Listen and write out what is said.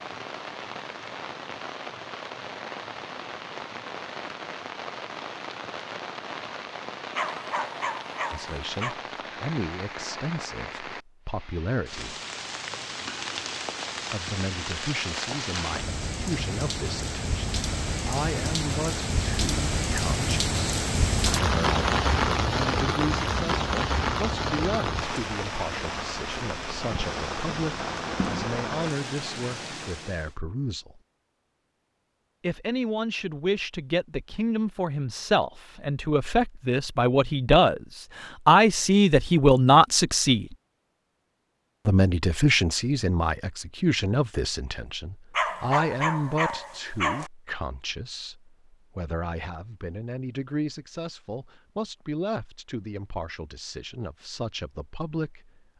Translation: any extensive popularity of the many deficiencies in my execution of this intention. I am but too conscious. The degree successful must be left to the impartial decision of such of the public as may honor this work with their perusal. If anyone should wish to get the kingdom for himself, and to effect this by what he does, I see that he will not succeed. The many deficiencies in my execution of this intention, I am but too conscious. Whether I have been in any degree successful must be left to the impartial decision of such of the public